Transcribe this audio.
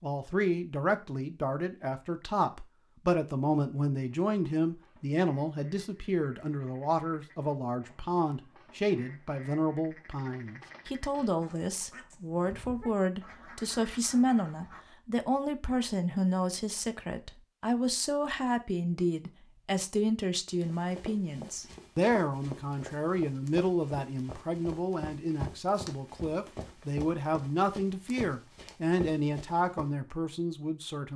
All three directly darted after Top, but at the moment when they joined him, the animal had disappeared under the waters of a large pond, shaded by venerable pines. He told all this, word for word, to Sophismenona, the only person who knows his secret. I was so happy indeed as to interest you in my opinions. There, on the contrary, in the middle of that impregnable and inaccessible cliff, they would have nothing to fear, and any attack on their persons would certainly